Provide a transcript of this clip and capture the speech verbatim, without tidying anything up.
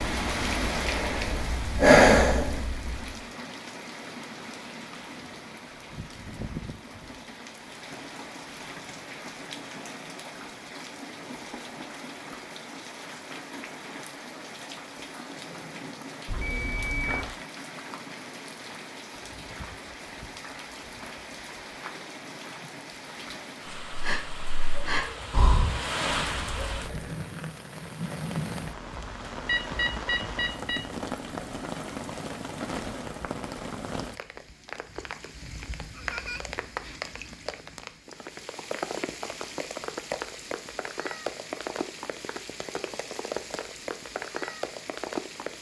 (no speech)